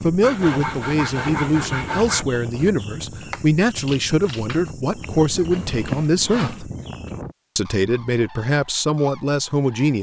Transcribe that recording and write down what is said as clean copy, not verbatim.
Familiar with the ways of evolution elsewhere in the universe, we naturally should have wondered what course it would take on this Earth. Made it perhaps somewhat less homogeneous.